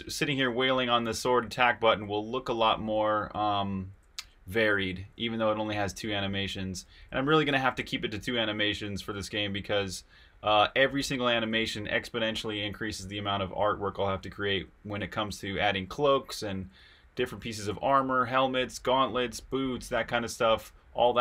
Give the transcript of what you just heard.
sitting here wailing on the sword attack button will look a lot more varied, even though it only has 2 animations. And I'm really going to have to keep it to 2 animations for this game because every single animation exponentially increases the amount of artwork I'll have to create when it comes to adding cloaks and different pieces of armor, helmets, gauntlets, boots, that kind of stuff. All that